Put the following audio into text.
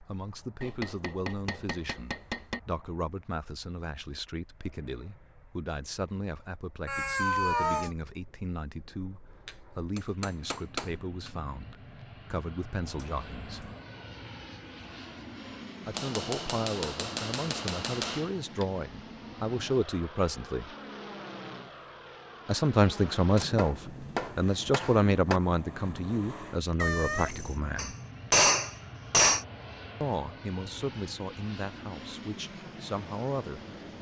Amongst the papers of the well-known physician, Dr. Robert Matheson of Ashley Street, Piccadilly, who died suddenly of apoplectic seizure at the beginning of 1892, a leaf of manuscript paper was found, covered with pencil jottings. I turned the whole pile over, and amongst them I found a curious drawing. I will show it to you presently. I sometimes think so myself, and that's just what I made up my mind to come to you, as I know you're a practical man. He most certainly saw in that house, which, somehow or other,